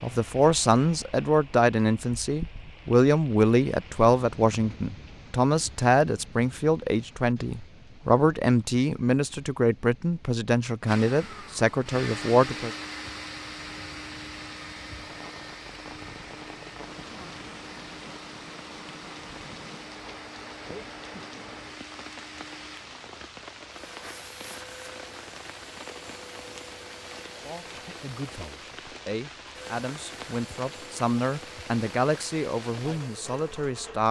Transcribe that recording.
Of the 4 sons, Edward died in infancy, William Willie at 12 at Washington, Thomas Tad at Springfield, age 20, Robert M.T., Minister to Great Britain, presidential candidate, Secretary of War to President. A good fellowship. A. Adams, Winthrop, Sumner, and the galaxy over whom his solitary star